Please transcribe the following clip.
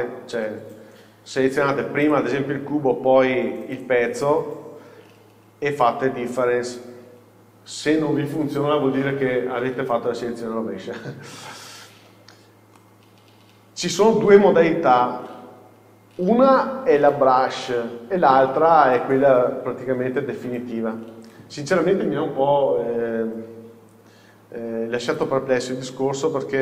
cioè selezionate prima ad esempio il cubo, poi il pezzo e fate difference. Se non vi funziona vuol dire che avete fatto la selezione rovescia. Ci sono due modalità, una è la brush e l'altra è quella praticamente definitiva. Sinceramente mi ha un po' lasciato perplesso il discorso, perché